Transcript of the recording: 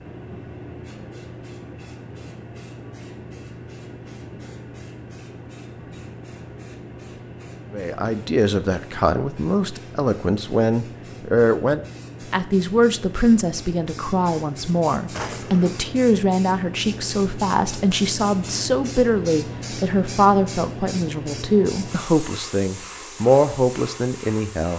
Ideas of that kind with most eloquence when... At these words the princess began to cry once more, and the tears ran down her cheeks so fast, and she sobbed so bitterly that her father felt quite miserable too. A hopeless thing, more hopeless than any hell.